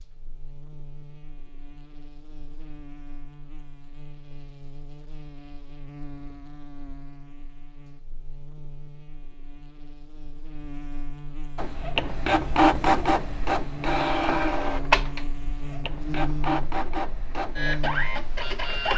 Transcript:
(no speech)